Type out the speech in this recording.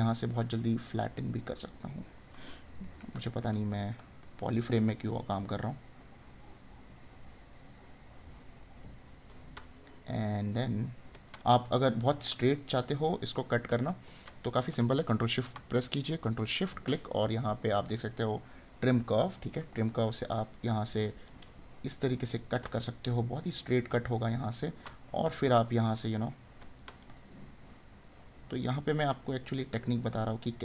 यहाँ से बहुत जल्दी फ्लैटन भी कर सकता हूँ। मुझे पता नहीं मैं पॉलीफ्रेम में क्यों काम कर रहा हूँ। एंड देन आप अगर बहुत स्ट्रेट चाहते हो इसको कट करना तो काफ़ी सिंपल है, कंट्रोल शिफ्ट प्रेस कीजिए, कंट्रोल शिफ्ट क्लिक, और यहाँ पे आप देख सकते हो ट्रिम कर्व। ठीक है, ट्रिम कर्व से आप यहाँ से इस तरीके से कट कर सकते हो, बहुत ही स्ट्रेट कट होगा यहाँ से। और फिर आप यहाँ से तो यहाँ पे मैं आपको एक्चुअली टेक्निक बता रहा हूँ कि